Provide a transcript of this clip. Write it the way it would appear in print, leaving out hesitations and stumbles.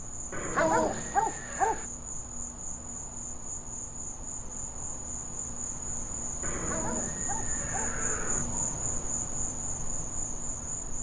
(no speech)